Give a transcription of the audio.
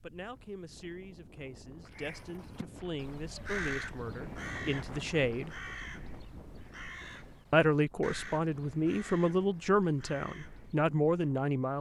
But now came a series of cases destined to fling this earliest murder into the shade. Latterly corresponded with me from a little German town, not more than 90 miles